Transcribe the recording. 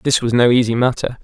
This was no easy matter,